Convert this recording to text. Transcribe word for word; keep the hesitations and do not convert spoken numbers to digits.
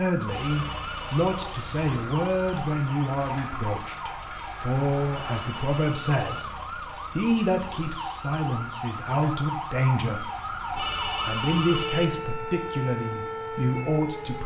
Thirdly, not to say a word when you are reproached. For, as the proverb says, he that keeps silence is out of danger. And in this case particularly, you ought to